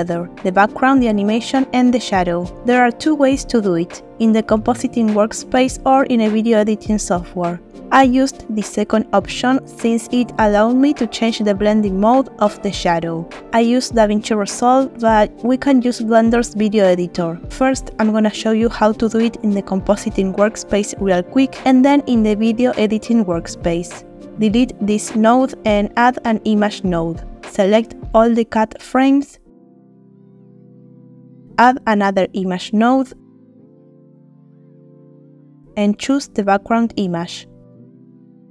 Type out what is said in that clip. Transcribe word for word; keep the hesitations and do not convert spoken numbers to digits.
the background, the animation, and the shadow. There are two ways to do it, in the compositing workspace or in a video editing software. I used the second option since it allowed me to change the blending mode of the shadow. I used DaVinci Resolve, but we can use Blender's video editor. First, I'm gonna show you how to do it in the compositing workspace real quick, and then in the video editing workspace. Delete this node and add an image node. Select all the cut frames. Add another image node. And choose the background image.